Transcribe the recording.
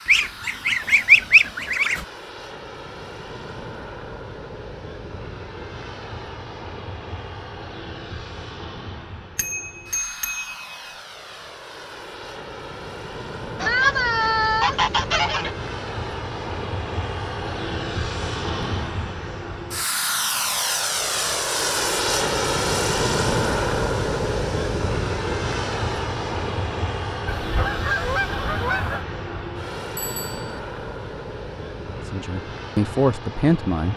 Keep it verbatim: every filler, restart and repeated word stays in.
Fourth, the pantomime.